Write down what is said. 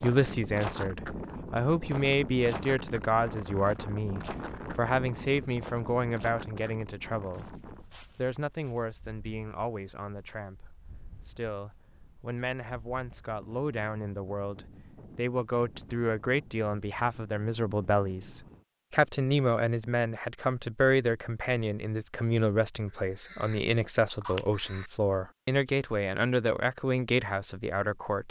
Ulysses answered, "I hope you may be as dear to the gods as you are to me, for having saved me from going about and getting into trouble. There is nothing worse than being always on the tramp. Still, when men have once got low down in the world, they will go through a great deal on behalf of their miserable bellies." Captain Nemo and his men had come to bury their companion in this communal resting place on the inaccessible ocean floor, inner gateway and under the echoing gatehouse of the outer court.